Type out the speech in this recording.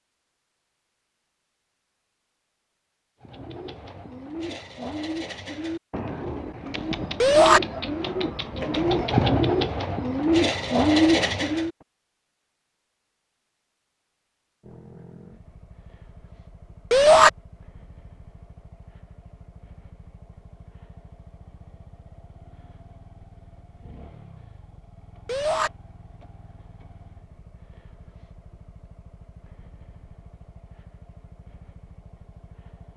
(no speech)